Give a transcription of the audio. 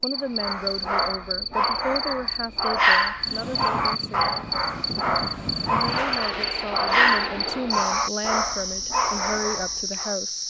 One of the men rowed her over, but before they were halfway there, another boat was sailing, and Mary Margaret saw a woman and 2 men land from it and hurry up to the house.